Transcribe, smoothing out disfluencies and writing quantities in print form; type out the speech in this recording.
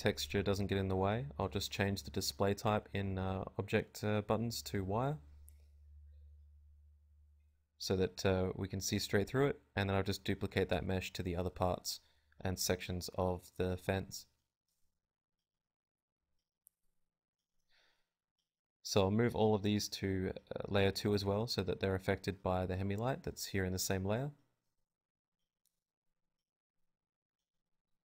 texture doesn't get in the way, I'll just change the display type in object buttons to wire, so that we can see straight through it, and then I'll just duplicate that mesh to the other parts and sections of the fence. So I'll move all of these to layer 2 as well, so that they're affected by the Hemi light that's here in the same layer.